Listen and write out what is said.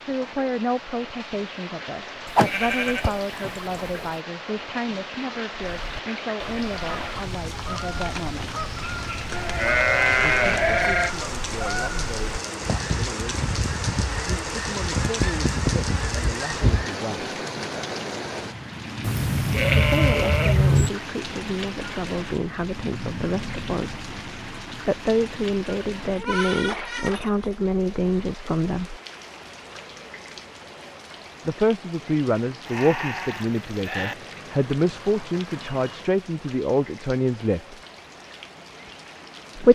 She required no protestations of this, but readily followed her beloved advisor, whose kindness never appeared in so amiable a light as at that moment. These creatures never troubled the inhabitants of the rest of Oz, but those who invaded their domain encountered many dangers from them. The first of the three runners, the walking stick manipulator, had the misfortune to charge straight into the old Etonian's left. With